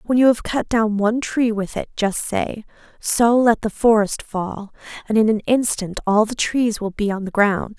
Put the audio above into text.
When you have cut down one tree with it, just say, 'So let the forest fall,' and in an instant all the trees will be on the ground.